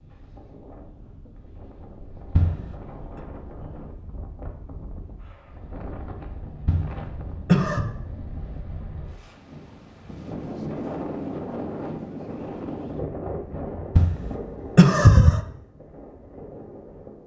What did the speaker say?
(no speech)